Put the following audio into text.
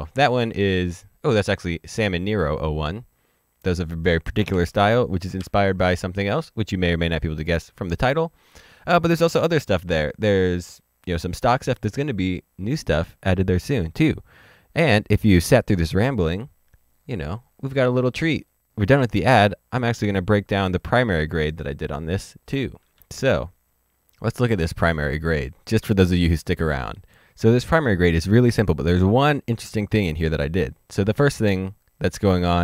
That one is, oh, that's actually Sam and Nero 01. Those have a very particular style, which is inspired by something else, which you may or may not be able to guess from the title. But there's also other stuff there. There's, you know, some stock stuff. There's going to be new stuff added there soon, too. And if you sat through this rambling, you know, we've got a little treat. We're done with the ad. I'm actually going to break down the primary grade that I did on this, too. So let's look at this primary grade, just for those of you who stick around. So this primary grade is really simple, but there's one interesting thing in here that I did. So the first thing that's going on